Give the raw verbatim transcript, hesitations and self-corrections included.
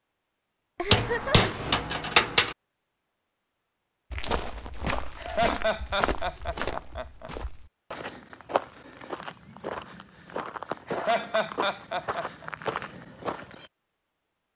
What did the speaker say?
(no speech)